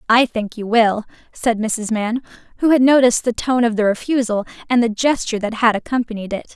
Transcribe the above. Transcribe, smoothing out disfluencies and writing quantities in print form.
"I think you will," said Mrs. Mann, who had noticed the tone of the refusal and the gesture that had accompanied it.